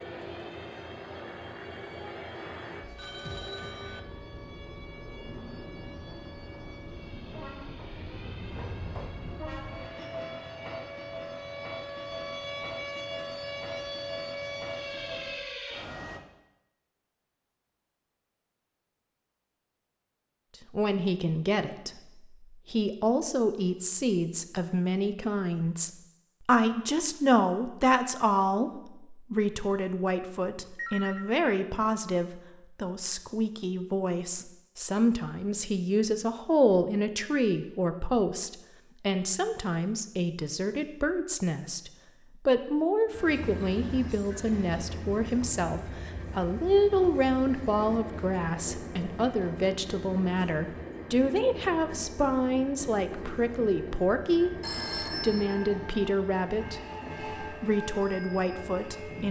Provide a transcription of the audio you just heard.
when he can get it. He also eats seeds of many kinds. "I just know, that's all," retorted Whitefoot in a very positive though squeaky voice. Sometimes he uses a hole in a tree or post, and sometimes a deserted bird's nest, but more frequently he builds a nest for himself, a little round ball of grass and other vegetable matter. "Do they have spines like Prickly Porky?" demanded Peter Rabbit. Retorted Whitefoot in